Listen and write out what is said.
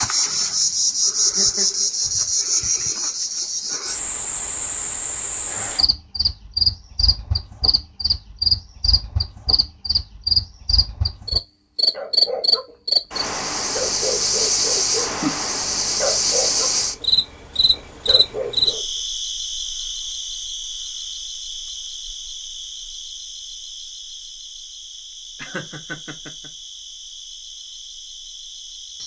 (no speech)